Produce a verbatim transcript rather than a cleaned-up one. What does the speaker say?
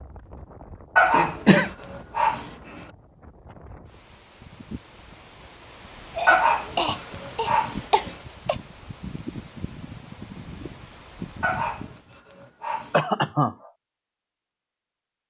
(no speech)